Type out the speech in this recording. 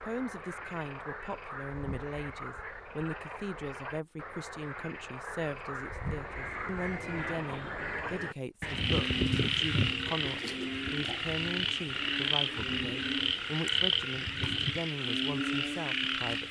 Poems of this kind were popular in the Middle Ages, when the cathedrals of every Christian country served as its theatres. Renton Denning dedicates his book to the Duke of Connaught, who was Colonel-in-Chief of the Rifle Brigade, in which regiment Mr. Denning was once himself a private